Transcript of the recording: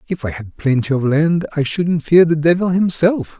If I had plenty of land, I shouldn't fear the devil himself.